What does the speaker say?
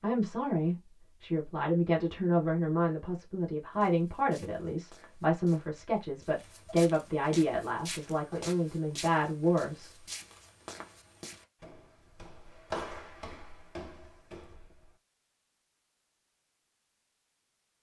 "I am sorry," she replied, and began to turn over in her mind the possibility of hiding part of it at least by some of her sketches, but gave up the idea at last as likely only to make bad worse.